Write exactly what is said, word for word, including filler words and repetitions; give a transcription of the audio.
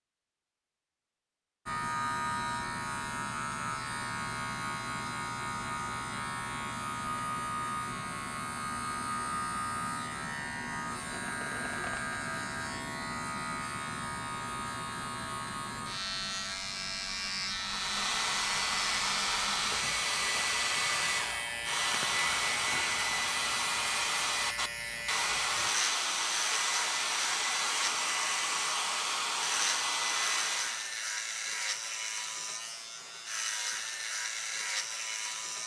(no speech)